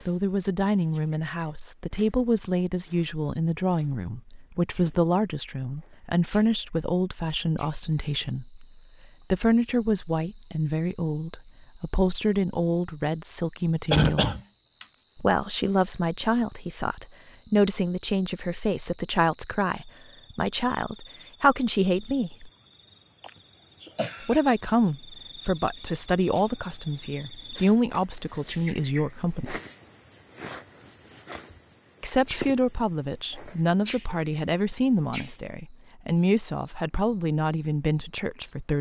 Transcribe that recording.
Though there was a dining room in the house, the table was laid as usual in the drawing room, which was the largest room, and furnished with old-fashioned ostentation. The furniture was white and very old, upholstered in old red silky material. "Well, she loves my child," he thought, noticing the change of her face at the child's cry. "My child? How can she hate me?" "What have I come for but to study all the customs here? The only obstacle to me is your company." Except Fyodor Pavlovitch, none of the party had ever seen the monastery, and Miusov had probably not even been to church for 30